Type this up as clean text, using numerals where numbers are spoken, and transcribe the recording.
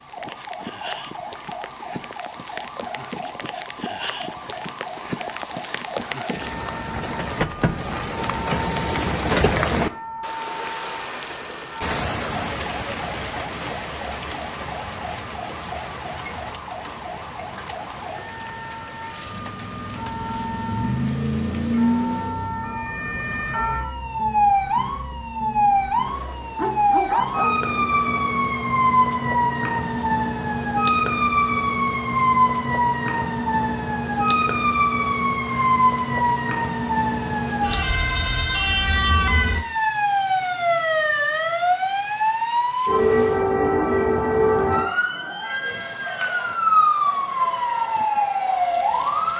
(no speech)